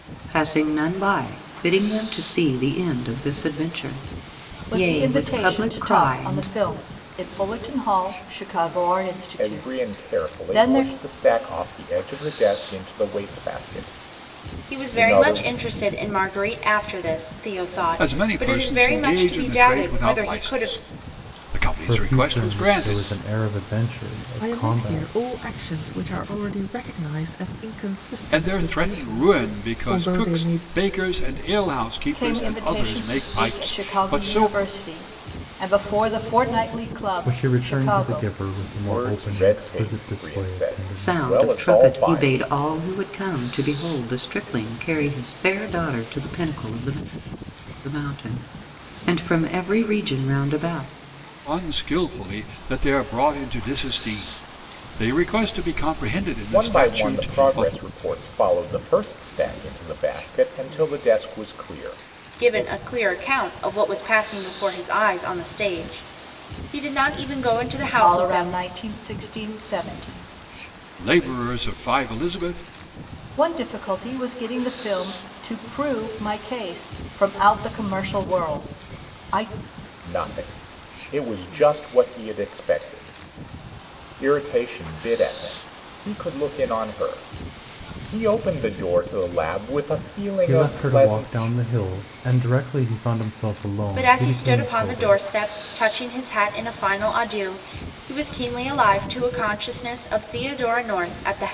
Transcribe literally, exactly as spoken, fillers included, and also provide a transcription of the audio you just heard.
passing none by, bidding them to see the end of this adventure. With Yea, the with public cry on the films at Fullerton Hall, Chicago Art Institute. As Brian carefully then pushed the stack off the edge of the desk into the wastebasket. He was very Another. much interested in Marguerite after this, Theo thought, As many but it is very much to be doubted whether license. he could have... The company's For request was granted. There was an air of adventure, of I combat. Here all actions which are already recognized as inconsistent. And they're threatening ruin because Although cooks, bakers, and alehouse keepers and others make pipes. But so University, and before the fortnightly club, when she returned Chicago. to the giver with a more Words open, exquisite display of sound well, of trumpet he bade all who would come to behold the stripling carry his fair daughter to the pinnacle of the, the mountain, and from every region round about. Unskillfully that they are brought into disesteem. They request to be comprehended in the one statute. One by one, the progress reports followed the first stack into the basket until the desk was clear. Given a clear account of what was passing before his eyes on the stage. He did not even go into the house all around nineteen sixteen seventeen. Laborers of Five Elizabeth. One difficulty was getting the film to prove my case from out the commercial world. I... Nothing. It was just what he had expected. Irritation bit at him. He could look in on her. He opened the door to the lab with a feeling he of left her pleasant... to walk down the hill, and directly he found himself alone. But as he stood upon the doorstep, touching his hat in a final adieu, he was keenly alive to a consciousness of Theodora North at the